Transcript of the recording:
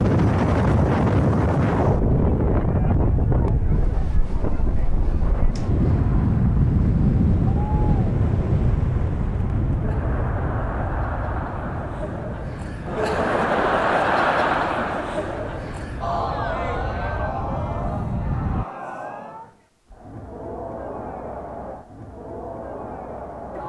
(no speech)